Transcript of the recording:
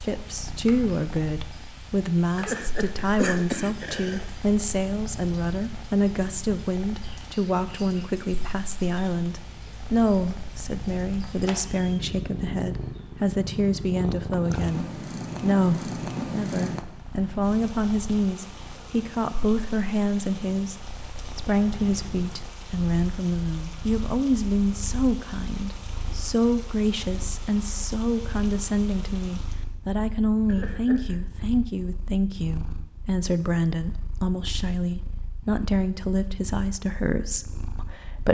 Ships, too, are good, with masts to tie oneself to, and sails and rudder, and a gust of wind to waft one quickly past the island. "No," said Mary, with a despairing shake of the head, as the tears began to flow again. "No, never." And falling upon his knees, he caught both her hands in his, sprang to his feet, and ran from the room. "You have always been so kind, so gracious, and so condescending to me, that I can only thank you," answered Brandon, almost shyly, not daring to lift his eyes to hers. "But